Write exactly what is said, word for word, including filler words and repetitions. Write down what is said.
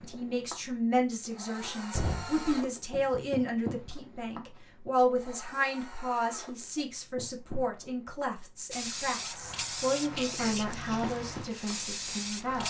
He makes tremendous exertions, whipping his tail in under the peat bank, while with his hind paws he seeks for support in clefts and cracks. Well, you can find out how those differences came about.